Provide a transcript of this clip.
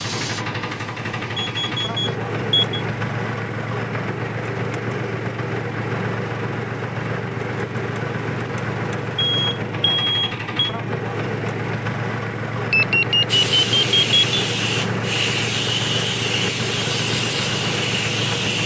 (no speech)